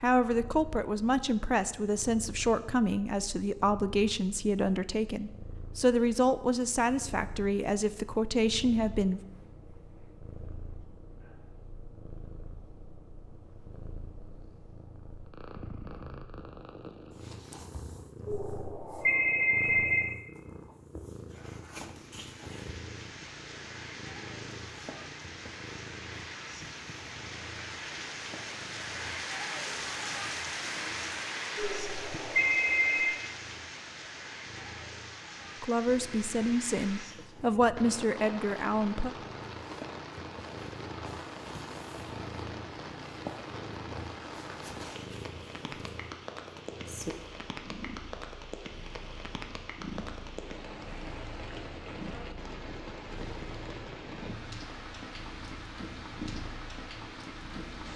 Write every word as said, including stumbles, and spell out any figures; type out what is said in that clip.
However, the culprit was much impressed with a sense of shortcoming as to the obligations he had undertaken, so the result was as satisfactory as if the quotation had been Glover's Besetting Sin, of what Mister Edgar Allan Poe.